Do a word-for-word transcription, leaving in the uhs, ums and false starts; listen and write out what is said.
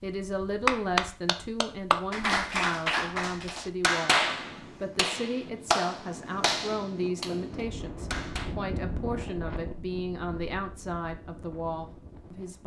It is a little less than two and one half miles around the city wall, but the city itself has outgrown these limitations, quite a portion of it being on the outside of the wall. His